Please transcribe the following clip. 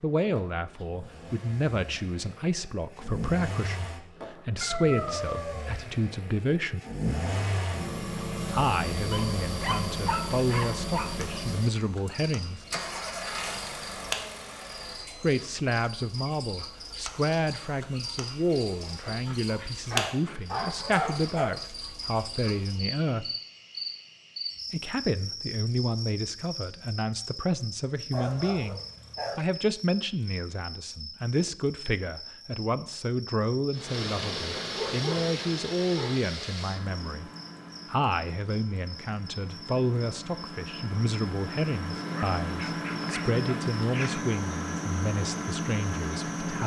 The whale, therefore, would never choose an ice block for prayer cushion, and sway itself in attitudes of devotion. I have only encountered bullier stockfish and miserable herrings. Great slabs of marble, squared fragments of wall and triangular pieces of roofing are scattered about, half buried in the earth. A cabin, the only one they discovered, announced the presence of a human being. I have just mentioned Niels Andersen, and this good figure, at once so droll and so lovable, emerges all rient in my memory. I have only encountered vulgar stockfish and miserable herrings. Eyes spread its enormous wings and menaced the strangers with